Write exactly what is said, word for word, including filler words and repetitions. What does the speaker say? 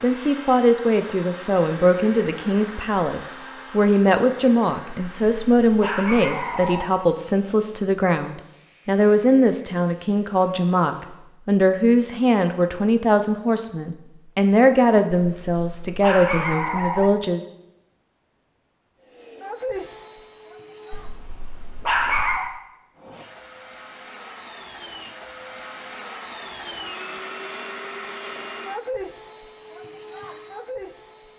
Thence he fought his way through the foe and broke into the king's palace, where he met with Jamock, and so smote him with the mace that he toppled senseless to the ground. Now there was in this town a king called Jamock, under whose hand were twenty thousand horsemen, and there gathered themselves together to him from the villages